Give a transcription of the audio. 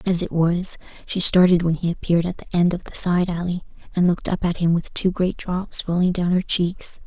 As it was, she started when he appeared at the end of the side alley, and looked up at him with 2 great drops rolling down her cheeks.